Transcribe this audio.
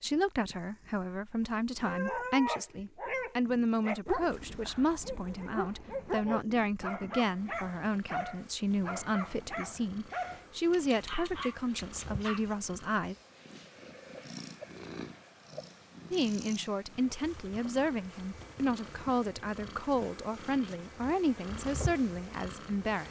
She looked at her, however, from time to time, anxiously, and when the moment approached which must point him out, though not daring to look again, for her own countenance she knew was unfit to be seen, she was yet perfectly conscious of Lady Russell's eyes, being, in short, intently observing him, could not have called it either cold or friendly, or anything so certainly as embarrassed.